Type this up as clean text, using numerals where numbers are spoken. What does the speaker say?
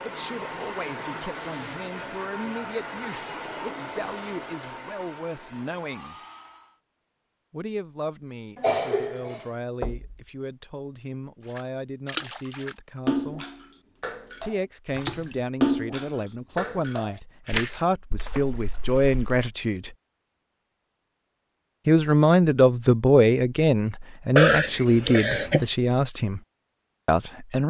It should always be kept on hand for immediate use. Its value is well worth knowing. Would he have loved me, said the Earl dryly, if you had told him why I did not receive you at the castle? TX came from Downing Street at 11 o'clock one night, and his heart was filled with joy and gratitude. He was reminded of the boy again, and he actually did as she asked him. And